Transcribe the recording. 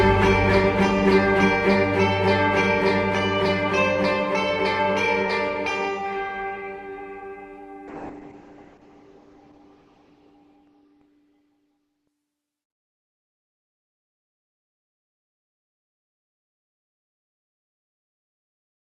(no speech)